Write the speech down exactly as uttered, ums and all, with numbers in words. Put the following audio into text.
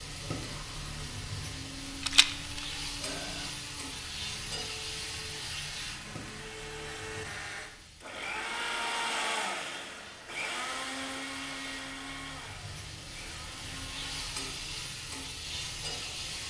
(no speech)